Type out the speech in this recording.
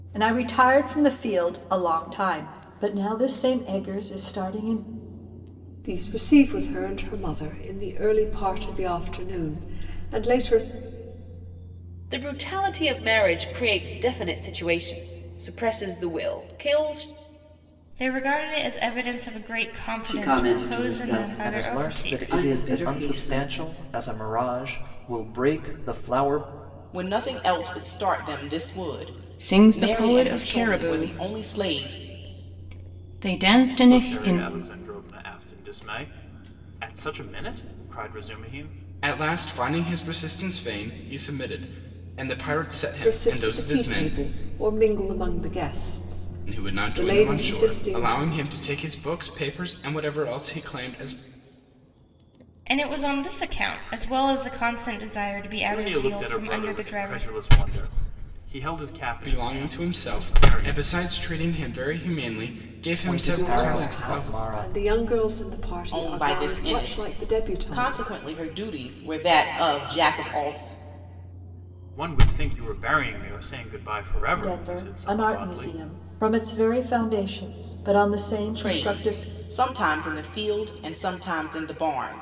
and I retired from the field a long time. But now this St. Eggers is starting in. These receive with her and her mother in the early part of the afternoon, and later. The brutality of marriage creates definite situations, suppresses the will, kills. They regarded it as evidence of a great confidence reposed in them by their overseers. It is as unsubstantial as a mirage, will break the flower. When nothing else would start them, this would. Sings the poet of Caribou. Were the only slaves. They danced in it in. Androvna asked in dismay. At such a minute? Cried Razumahim. At last, finding his resistance vain, he submitted, and the pirates set him and those of his men, or mingle among the guests, and who would not join them on shore, allowing him to take his books, papers, and whatever else he claimed as. And it was on this account, as well as the constant desire to be out of the field from under the driver's wonder. He held his cap belonging to himself, and besides treating him very humanely, gave him several casks of. The young girls in the party owned by this much like the debutante. Consequently, her duties were that of Jack of all. One would think you were burying me or saying goodbye forever. Denver, an art museum, from its very foundations, but on the same constructive. Sometimes in the field and sometimes in the barn.